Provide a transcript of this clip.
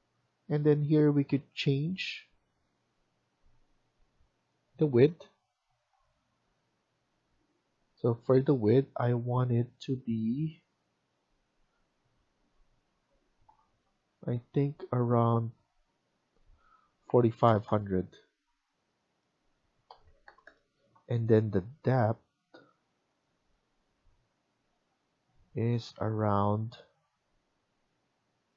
And then here we could change the width. So for the width, I want it to be, I think, around 4500. And then the depth is around